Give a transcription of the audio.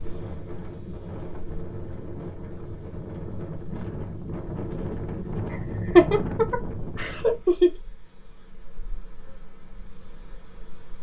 (no speech)